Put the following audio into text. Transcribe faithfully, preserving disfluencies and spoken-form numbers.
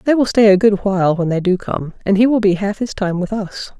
They will stay a good while when they do come, and he will be half his time with us.